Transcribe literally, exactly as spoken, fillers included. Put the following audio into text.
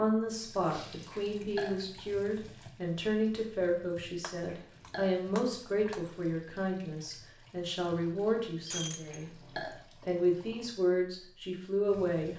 On the spot the queen bee was cured, and turning to Ferko she said, "I am most grateful for your kindness, and shall reward you some day." And with these words she flew away.